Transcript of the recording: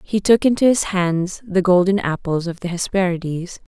He took into his hands the golden apples of the Hesperides,